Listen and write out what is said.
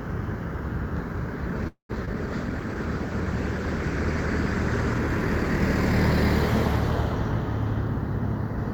(no speech)